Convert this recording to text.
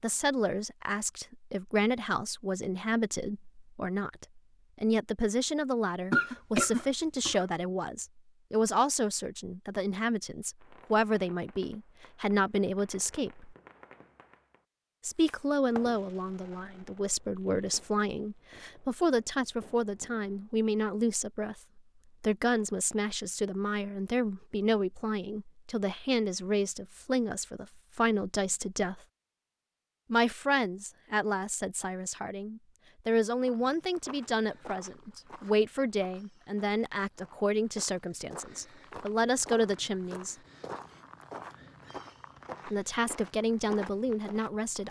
The settlers asked if Granite House was inhabited or not, and yet the position of the latter was sufficient to show that it was. It was also certain that the inhabitants, whoever they might be, had not been able to escape. Speak low and low along the line, the whispered word is flying. Before the touch, before the time, we may not lose a breath. Their guns must smash us to the mire, and there be no replying, till the hand is raised to fling us for the final dice to death. My friends, at last said Cyrus Harding, there is only one thing to be done at present. Wait for day, and then act according to circumstances. But let us go to the Chimneys. And the task of getting down the balloon had not rested